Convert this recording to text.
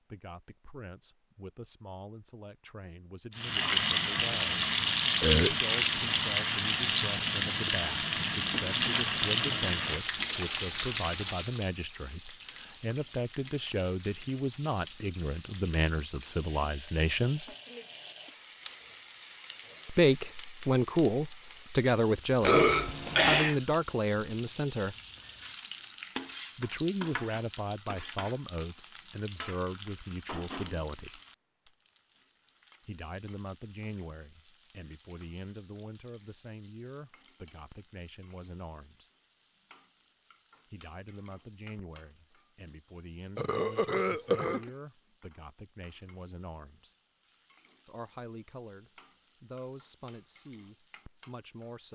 The Gothic prince, with a small and select train, was admitted within the walls. He indulged himself in his enjoyment of the bath, accepted a splendid banquet, which was provided by the magistrate, and affected to show that he was not ignorant of the manners of civilized nations. Bake, when cool, together with jelly, having the dark layer in the center. The treaty was ratified by solemn oaths and observed with mutual fidelity. He died in the month of January, and before the end of the winter of the same year, the Gothic nation was in arms. He died in the month of January, and before the end of the winter of the same year, the Gothic nation was in arms. Are highly colored, those spun at sea, much more so.